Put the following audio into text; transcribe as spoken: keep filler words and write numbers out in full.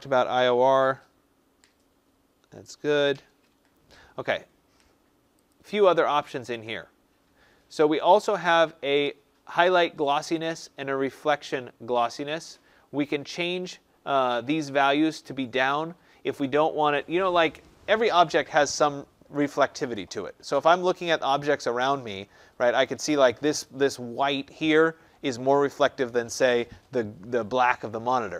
about I O R. That's good. Okay, a few other options in here. So we also have a highlight glossiness and a reflection glossiness. We can change uh, these values to be down if we don't want it. You know, like every object has some reflectivity to it. So if I'm looking at objects around me, right, I could see like this, this white here is more reflective than, say, the, the black of the monitor.